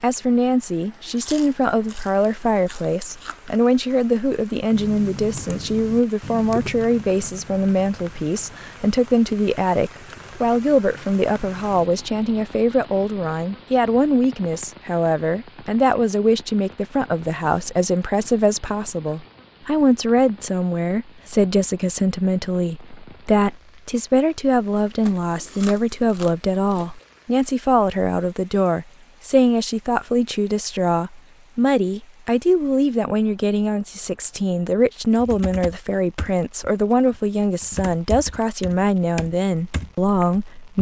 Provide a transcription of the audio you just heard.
As for Nancy, she stood in front of the parlor fireplace, and when she heard the hoot of the engine in the distance she removed the 4 mortuary vases from the mantelpiece and took them to the attic, while Gilbert from the upper hall was chanting a favorite old rhyme. He had one weakness, however, and that was a wish to make the front of the house as impressive as possible. "I once read somewhere," said Jessica sentimentally, "that 'tis better to have loved and lost than never to have loved at all." Nancy followed her out of the door, saying as she thoughtfully chewed a straw, "Muddy, I do believe that when you're getting on to 16, the rich nobleman or the fairy prince, or the wonderful youngest son, does cross your mind now and then."